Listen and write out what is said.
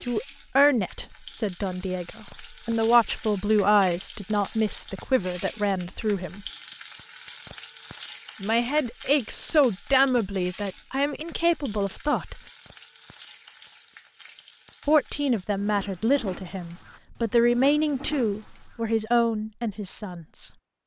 "To earn it," said Don Diego, and the watchful blue eyes did not miss the quiver that ran through him. "My head aches so damnably that I am incapable of thought." 14 of them mattered little to him, but the remaining 2 were his own and his son's.